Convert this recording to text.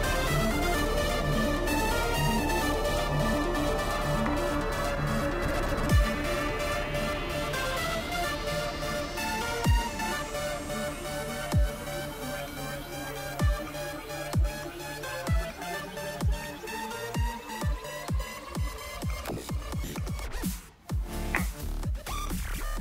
(no speech)